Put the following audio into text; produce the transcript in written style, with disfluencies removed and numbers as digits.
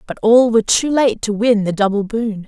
but all were too late to win the double boon.